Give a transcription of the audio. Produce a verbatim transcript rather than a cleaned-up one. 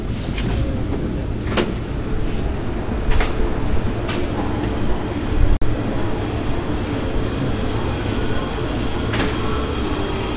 (no speech)